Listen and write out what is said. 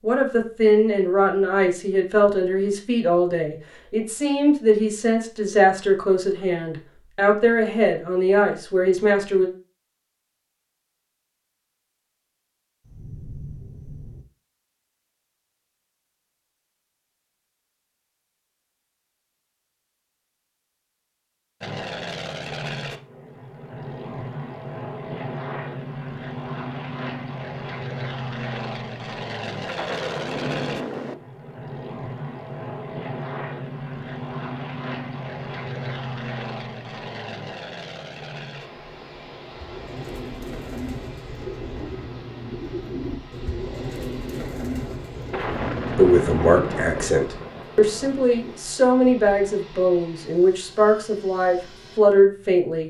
What of the thin and rotten ice he had felt under his feet all day? It seemed that he sensed disaster close at hand, out there ahead on the ice where his master was. With a marked accent. There's simply so many bags of bones in which sparks of life fluttered faintly.